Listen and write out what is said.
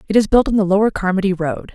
It is built on the Lower Carmody Road.